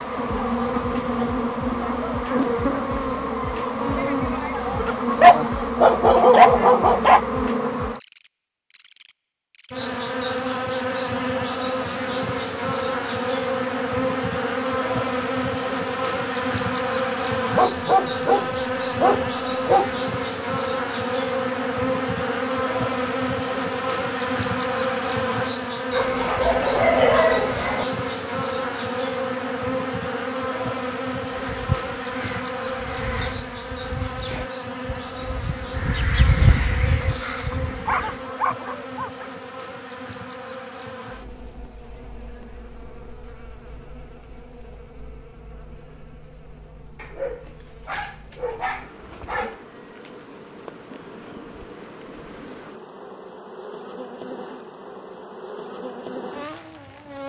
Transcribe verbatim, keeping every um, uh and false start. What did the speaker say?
(no speech)